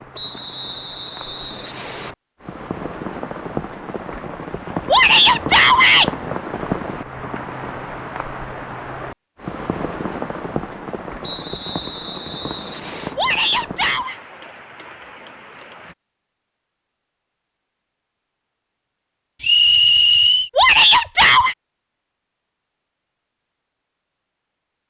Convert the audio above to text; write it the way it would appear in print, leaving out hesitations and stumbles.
What are you doing? What are you doing? What are you doing?